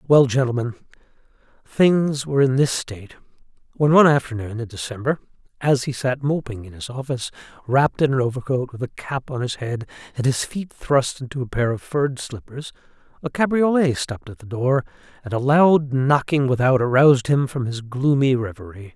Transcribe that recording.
Well, gentlemen, things were in this state when one afternoon in December, as he sat moping in his office, wrapped in an overcoat with a cap on his head and his feet thrust into a pair of furred slippers, a cabriolet stopped at the door, and a loud knocking without aroused him from his gloomy reverie.